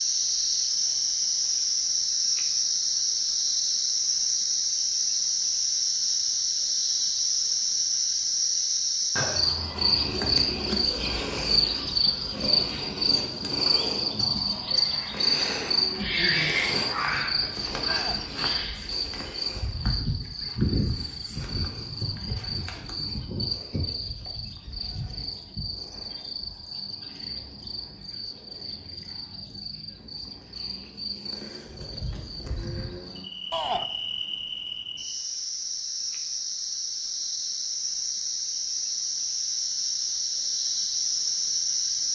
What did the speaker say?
(no speech)